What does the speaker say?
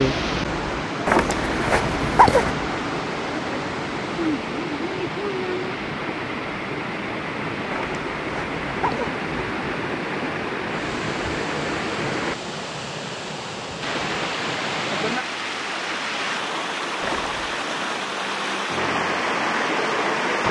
(no speech)